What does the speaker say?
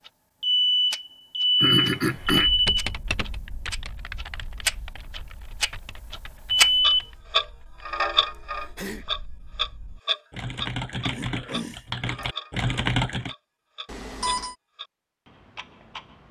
(no speech)